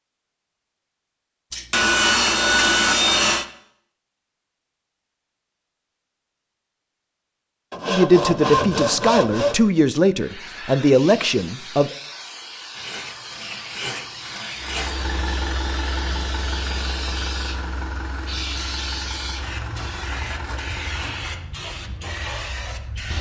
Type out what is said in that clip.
Contributed to the defeat of Schuyler 2 years later and the election of